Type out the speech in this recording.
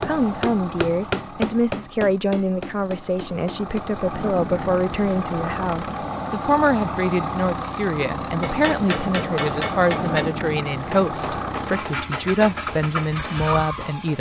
"Come, come, dears," and Mrs. Carey joined in the conversation as she picked up a pillow before returning to the house. The former had raided North Syria and apparently penetrated as far as the Mediterranean coast, tricked with Judah, Benjamin, Moab, and Edom.